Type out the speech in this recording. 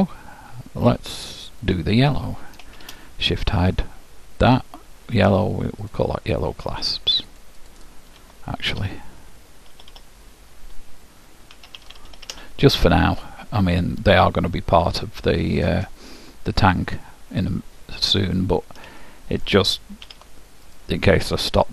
let's do the yellow. Shift hide that yellow, we'll call that yellow clasps actually, just for now. I mean, they are going to be part of the tank soon, but it just in case I stop